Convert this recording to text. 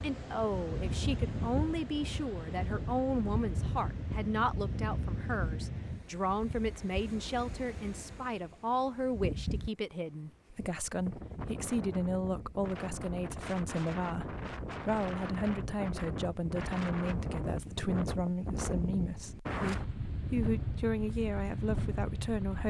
And oh, if she could only be sure that her own woman's heart had not looked out from hers, drawn from its maiden shelter in spite of all her wish to keep it hidden. The Gascon. He exceeded in ill luck all the Gasconades of France and Navarre. Raoul had 100 times heard Job and D'Artagnan named together as the twins Romulus and Remus, who during a year I have loved without return or hope.